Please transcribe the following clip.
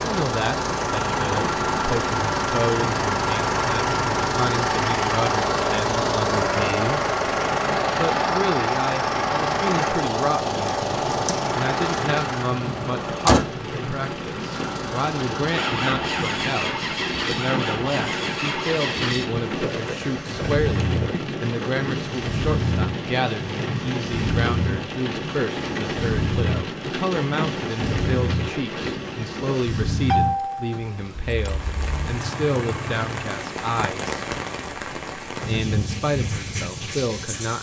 I know that, Benny nodded, poking his toes and pants caps and starting to re-rub his stems on his knees. But really, I was feeling pretty rotten, and I didn't have much heart for practice. Rodney Grant did not strike out, but nevertheless, he failed to meet one of Pitcher Chute squarely, and the Grammar School shortstop gathered for the easy grounder he was first to the third putout. The color mounted into Phil's cheeks and slowly receded, leaving him pale, and still with downcast eyes. And in spite of himself, Phil could not